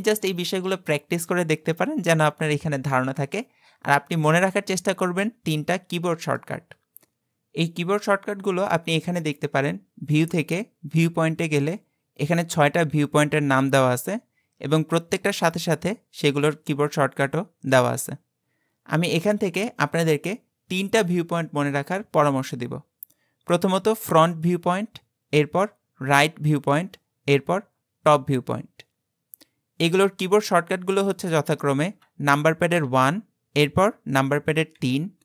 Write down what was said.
Just এই বিষয়গুলো practice করে দেখতে পারেন যেন আপনার এখানে ধারণা থাকে। আর আপনি মনে রাখার চেষ্টা করবেন 3টা কিবোর্ড শর্টকাট। এই কিবোর্ড শর্টকাটগুলো আপনি এখানে দেখতে পারেন। ভিউ থেকে ভিউ পয়েন্টে গেলে এখানে 6টা ভিউ পয়েন্টের নাম দেওয়া আছে এবং প্রত্যেকটার সাথে সাথে সেগুলোর কিবোর্ড শর্টকাটও দেওয়া আছে। আমি এখান থেকে আপনাদেরকে 3টা ভিউ পয়েন্ট মনে রাখার পরামর্শ দিব। প্রথমত ফ্রন্ট ভিউ পয়েন্ট, এরপর রাইট ভিউ পয়েন্ট, এরপর টপ ভিউ পয়েন্ট। এগুলোর কিবোর্ড শর্টকাটগুলো হচ্ছে যথাক্রমে নাম্বার প্যাডের 1, এরপর নাম্বার প্যাডের 3,